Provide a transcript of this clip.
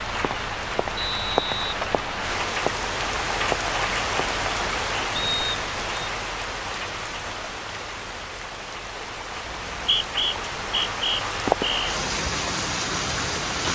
(no speech)